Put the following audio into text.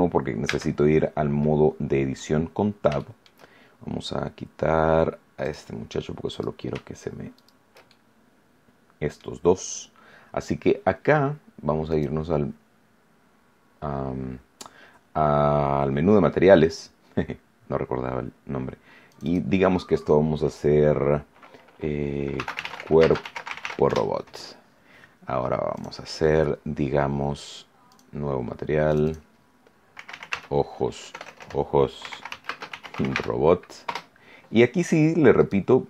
porque necesito ir al modo de edición con Tab. Vamos a quitar a este muchacho porque solo quiero que se me... estos dos. Así que acá vamos a irnos al menú de materiales. No recordaba el nombre. Y digamos que esto vamos a hacer cuerpo robot. Ahora vamos a hacer, digamos, nuevo material. Ojos robot. Y aquí sí, le repito,